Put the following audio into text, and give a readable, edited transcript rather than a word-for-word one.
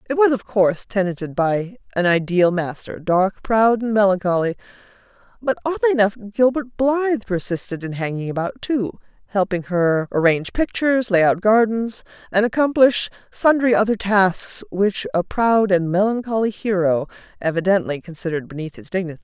It was, of course, tenanted by an ideal master, dark, proud, and melancholy. But oddly enough, Gilbert Blythe persisted in hanging about too, helping her arrange pictures, lay out gardens, and accomplish sundry other tasks which a proud and melancholy hero evidently considered beneath his dignity.